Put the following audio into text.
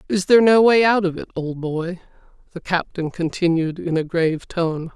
"Is there no way out of it, old boy?" the captain continued in a grave tone.